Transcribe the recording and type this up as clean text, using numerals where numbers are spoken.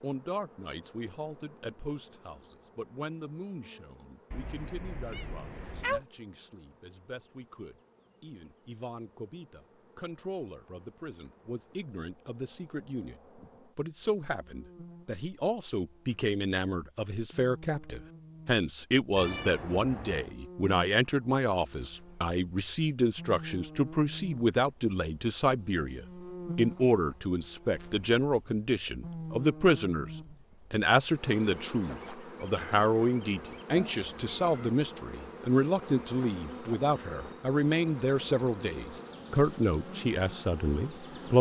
On dark nights, we halted at post houses, but when the moon shone, we continued our drive, snatching sleep as best we could. Even Ivan Kobita, controller of the prison, was ignorant of the secret union. But it so happened that he also became enamored of his fair captive. Hence, it was that one day, when I entered my office, I received instructions to proceed without delay to Siberia in order to inspect the general condition of the prisoners and ascertain the truth of the harrowing detail. Anxious to solve the mystery and reluctant to leave without her, I remained there several days. Curt note, she asked suddenly.